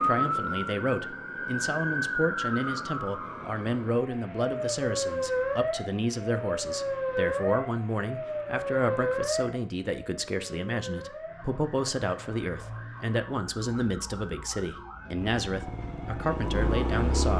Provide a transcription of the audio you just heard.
Triumphantly they wrote, "In Solomon's porch and in his temple our men rode in the blood of the Saracens, up to the knees of their horses." Therefore, one morning, after a breakfast so dainty that you could scarcely imagine it, Popopo set out for the earth, and at once was in the midst of a big city. In Nazareth, a carpenter laid down the saw